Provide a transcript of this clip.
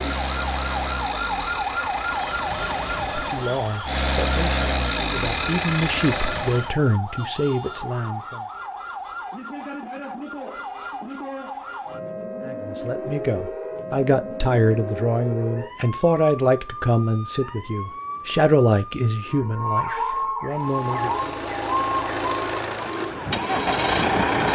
Too long, but patience without even the sheep will turn to save its lamb from... Agnes let me go. I got tired of the drawing room and thought I'd like to come and sit with you. Shadow-like is human life. One moment.